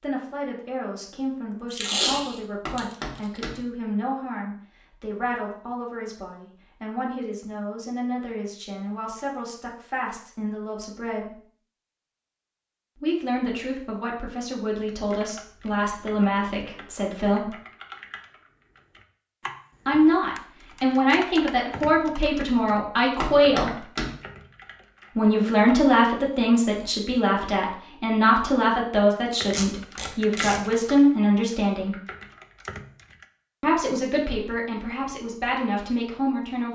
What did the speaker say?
Then a flight of arrows came from the bushes, and although they were blunt and could do him no harm, they rattled all over his body, and one hit his nose and another his chin, while several stuck fast in the loaves of bread. "We've learned the truth of what Professor Woodleigh told us last Philomathic," said Phil. "I'm not, and when I think of that horrible paper tomorrow I quail." "When you've learned to laugh at the things that should be laughed at, and not to laugh at those that shouldn't, you've got wisdom and understanding." Perhaps it was a good paper, and perhaps it was bad enough to make Homer turn over